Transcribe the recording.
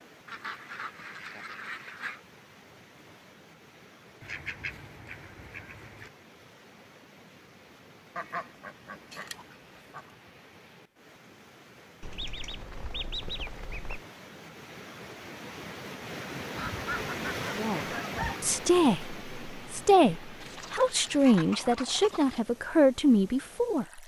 Stay! Stay! How strange that it should not have occurred to me before.